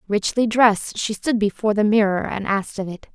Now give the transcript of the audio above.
Richly dressed, she stood before the mirror and asked of it,